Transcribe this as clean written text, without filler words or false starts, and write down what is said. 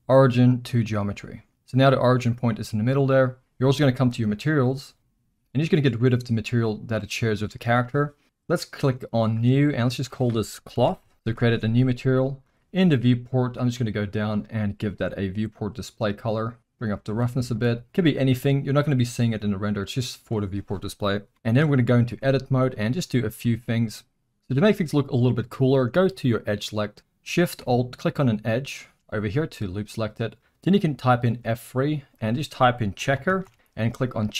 origin to geometry. So now the origin point is in the middle there. You're also going to come to your materials, and you're just going to get rid of the material that it shares with the character. Let's click on new, and let's just call this cloth. So create a new material. In the viewport, I'm just going to go down and give that a viewport display color. Bring up the roughness a bit. Could be anything. You're not going to be seeing it in the render. It's just for the viewport display. And then we're going to go into edit mode and just do a few things. So to make things look a little bit cooler, go to your edge select, Shift Alt, click on an edge over here to loop select it. Then you can type in F3 and just type in checker and click on